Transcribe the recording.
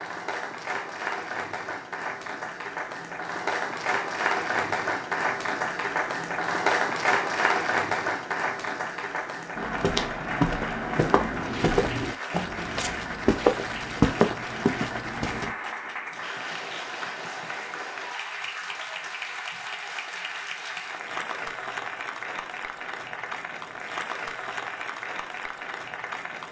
(no speech)